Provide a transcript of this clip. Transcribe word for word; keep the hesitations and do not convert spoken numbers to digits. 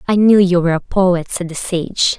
I knew you were a poet, said the sage.